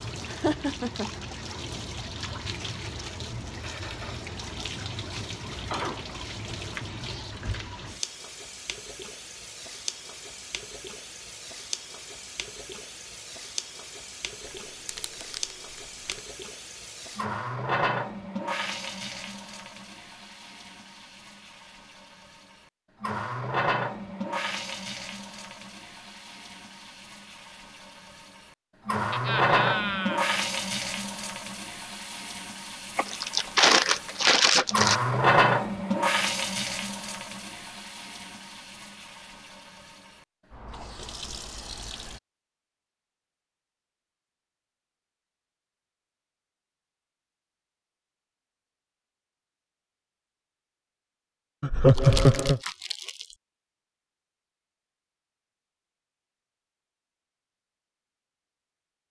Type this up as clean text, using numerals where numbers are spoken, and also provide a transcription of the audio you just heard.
(no speech)